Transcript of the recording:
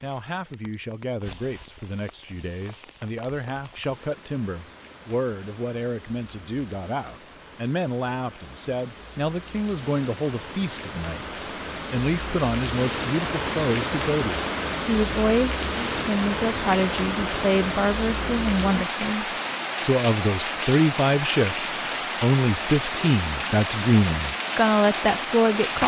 Now half of you shall gather grapes for the next few days, and the other half shall cut timber." Word of what Eric meant to do got out, and men laughed and said, now the king was going to hold a feast at night, and Leif put on his most beautiful clothes to go to it. He was always a negro prodigy who played barbarously and wonderfully. So of those 35 ships, only 15 got to Greenland. Gonna let that floor get cold.